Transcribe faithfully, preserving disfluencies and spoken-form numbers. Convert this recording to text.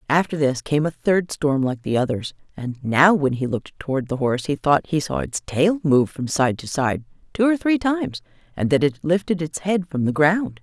After this came a third storm like the others, and now when he looked toward the horse, he thought he saw its tail move from side to side two or three times, and that it lifted its head from the ground.